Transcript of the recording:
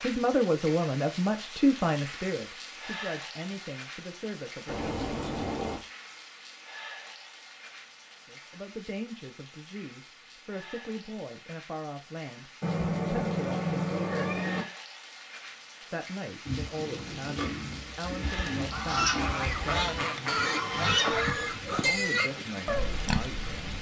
His mother was a woman of much too fine a spirit to grudge anything for the service of her husband. About the dangers of disease for a sickly boy in a far off land kept her up into the garret. That night, when all was calm, Alan put himself back on the old couch. "Only a bit, my head. How are you?"